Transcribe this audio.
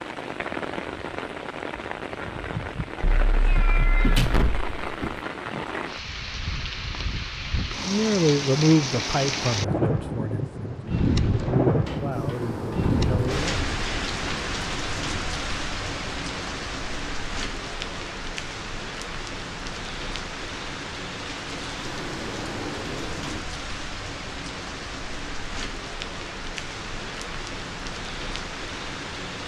Nearly remove the pipe from the lips for an instant. Wow.